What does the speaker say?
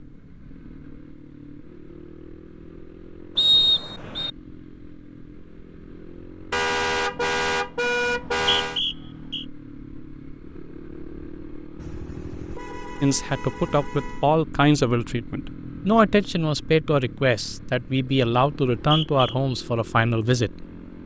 Had to put up with all kinds of ill treatment. No attention was paid to our requests that we be allowed to return to our homes for a final visit.